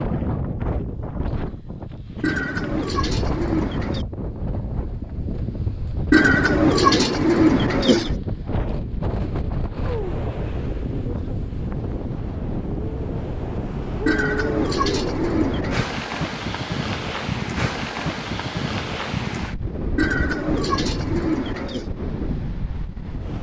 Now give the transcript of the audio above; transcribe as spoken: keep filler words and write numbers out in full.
(no speech)